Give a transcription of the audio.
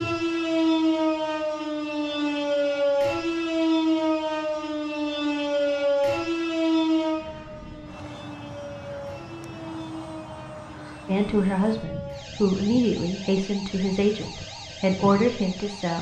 And to her husband, who immediately hastened to his agent and ordered him to sell